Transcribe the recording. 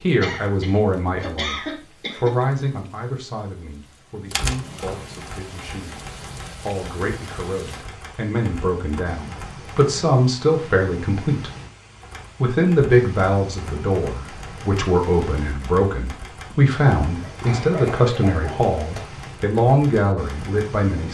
Here I was more in my element, for rising on either side of me were the huge bulks of big machines, all greatly corroded, and many broken down, but some still fairly complete. Within the big valves of the door, which were open and broken, we found, instead of the customary hall, a long gallery lit by many